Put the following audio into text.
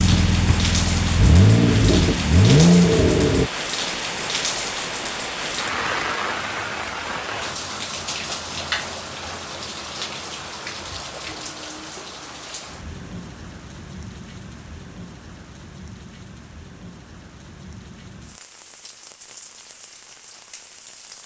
(no speech)